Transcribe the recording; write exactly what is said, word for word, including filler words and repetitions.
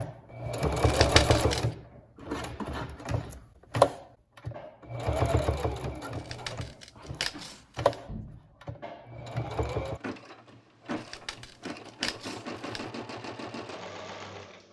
(no speech)